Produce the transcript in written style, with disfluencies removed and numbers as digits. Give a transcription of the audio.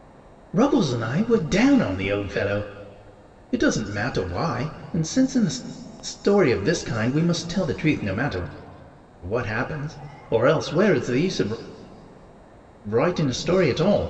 Ruggles and I were down on the old fellow. It doesn't matter why, and since in a story of this kind we must tell the truth no matter what happens, or else where is the use of writing a story at all?